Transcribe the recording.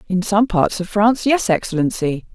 In some parts of France, yes, Excellency.